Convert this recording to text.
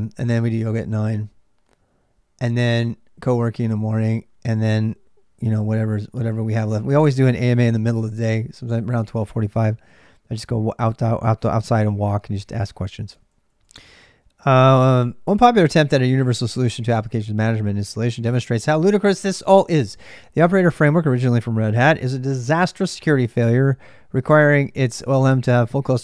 and then we do yoga at 9, and then co-working in the morning, and then, you know, whatever we have left. We always do an AMA in the middle of the day, sometimes around 12:45. I just go outside and walk and just ask questions. One popular attempt at a universal solution to application management installation demonstrates how ludicrous this all is. The operator framework, originally from Red Hat, is a disastrous security failure, requiring its OLM to have full cluster